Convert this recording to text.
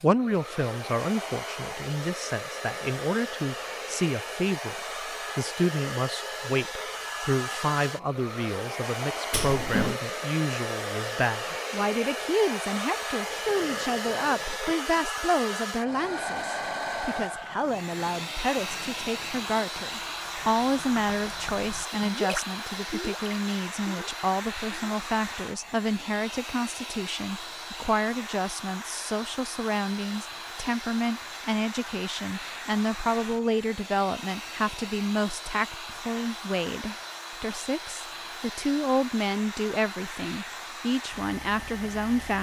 One-reel films are unfortunate in this sense that in order to see a favorite, the student must wait through 5 other reels of a mixed program that usually is bad. Why did Achilles and Hector kill each other up with vast blows of their lances? Because Helen allowed Paris to take her garter. All is a matter of choice and adjustment to the particular needs in which all the personal factors of inherited constitution, acquired adjustments, social surroundings, temperament, and education, and their probable later development have to be most tactfully weighed. Chapter 6. The 2 old men do everything, each one after his own fashion.